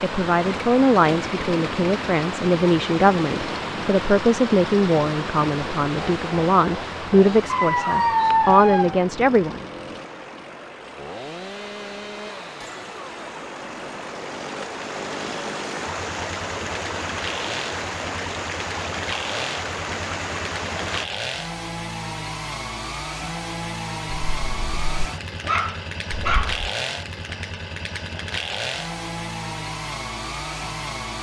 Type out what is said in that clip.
It provided for an alliance between the King of France and the Venetian government, for the purpose of making war in common upon the Duke of Milan, Ludovic Sforza, on and against everyone.